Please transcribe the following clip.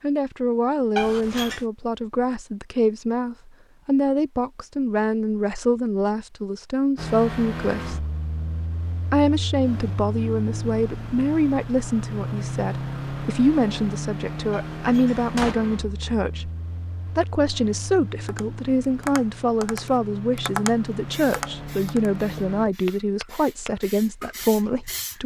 and after a while they all went out to a plot of grass at the cave's mouth, and there they boxed and ran and wrestled and laughed till the stones fell from the cliffs. I am ashamed to bother you in this way, but Mary might listen to what you said, if you mentioned the subject to her, I mean about my going into the church. That question is so difficult that he is inclined to follow his father's wishes and enter the church, though you know better than I do that he was quite set against that formerly.